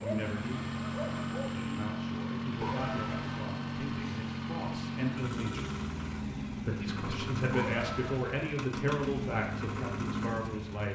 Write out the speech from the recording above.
You never do? Not sure if you forgot your catastrophic thinking hits cross and conclusion. That these questions had been asked before any of the terrible facts of Captain Scarborough's life